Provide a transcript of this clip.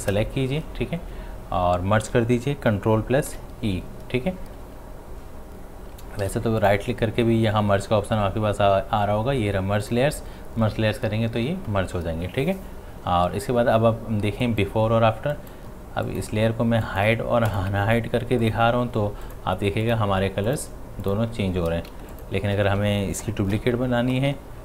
Select कीजिए, ठीक है, और मर्ज कर दीजिए Ctrl+E, ठीक है। वैसे तो राइट क्लिक करके भी यहाँ मर्ज का ऑप्शन आपके पास आ रहा होगा, ये रहा मर्ज लेयर्स करेंगे तो ये मर्ज हो जाएंगे, ठीक है। और इसके बाद अब आप देखें बिफोर और आफ्टर। अब इस लेयर को मैं हाइड और अनहाइड करके दिखा रहा हूँ, तो आप देखिएगा हमारे कलर्स दोनों चेंज हो रहे हैं। लेकिन अगर हमें इसकी डुप्लीकेट बनानी है